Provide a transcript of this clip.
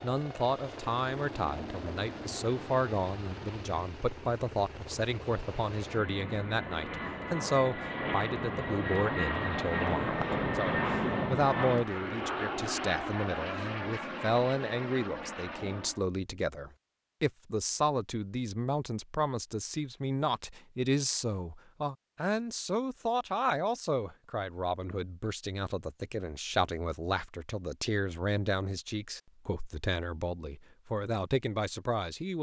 None thought of time or tide till the night was so far gone that Little John put by the thought of setting forth upon his journey again that night, and so bided at the Blue Boar Inn until the morrow. So, without more ado, each gripped his staff in the middle, and with fell and angry looks they came slowly together. If the solitude these mountains promise deceives me not, it is so. And so thought I also, cried Robin Hood, bursting out of the thicket and shouting with laughter till the tears ran down his cheeks. Quoth the Tanner boldly, for thou taken by surprise, he